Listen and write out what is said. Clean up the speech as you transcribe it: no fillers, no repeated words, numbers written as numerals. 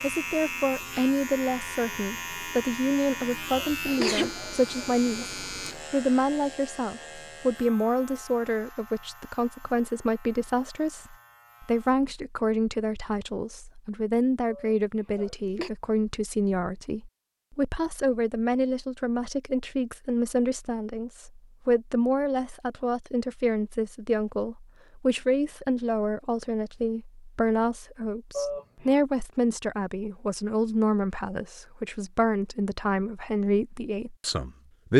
Is it therefore any the less certain that the union of a fervent believer, such as my niece, with a man like yourself, would be a moral disorder of which the consequences might be disastrous? They ranked according to their titles, and within their grade of nobility according to seniority. We pass over the many little dramatic intrigues and misunderstandings, with the more or less adroit interferences of the uncle, which raise and lower alternately Bernard's hopes. Near Westminster Abbey was an old Norman palace, which was burnt in the time of Henry VIII.